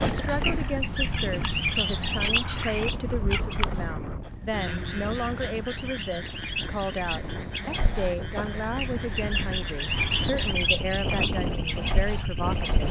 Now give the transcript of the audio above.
He struggled against his thirst till his tongue clave to the roof of his mouth. Then, no longer able to resist, he called out. Next day, Danglars was again hungry. Certainly the air of that dungeon was very provocative.